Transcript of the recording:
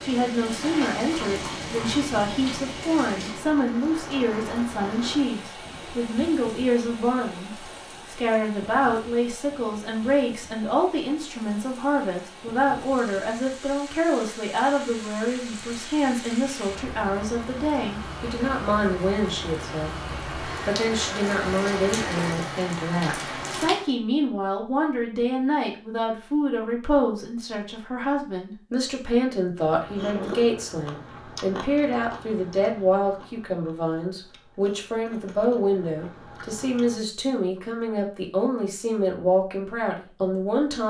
She had no sooner entered than she saw heaps of corn, some in loose ears and some in sheaves, with mingled ears of barley. Scattered about lay sickles and rakes and all the instruments of harvest, without order, as if thrown carelessly out of the weary reaper's hands in the sultry hours of the day. He did not mind when she had said, but then she did not mind anything when it came to that. Psyche, meanwhile, wandered day and night, without food or repose, in search of her husband. Mr. Panton thought he heard the gate slam, and peered out through the dead wild cucumber vines, which framed the bow window, to see Mrs. Toomey coming up the only cement walk in Prouty. On the one time